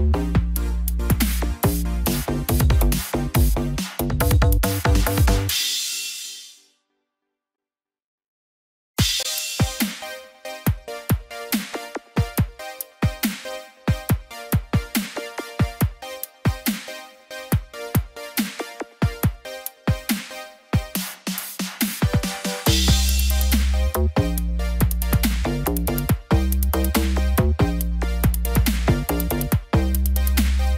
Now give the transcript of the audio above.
(no speech)